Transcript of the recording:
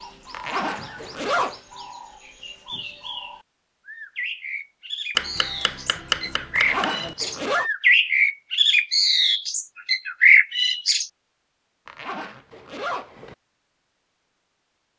(no speech)